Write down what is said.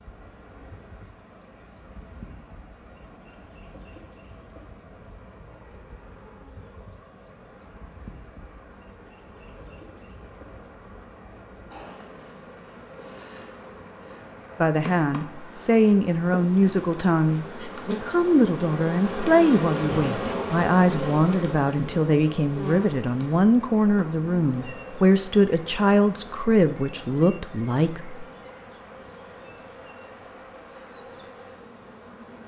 by the hand, saying in her own musical tongue, "Come, little daughter, and play while you wait." My eyes wandered about until they became riveted on one corner of the room, where stood a child's crib which looked like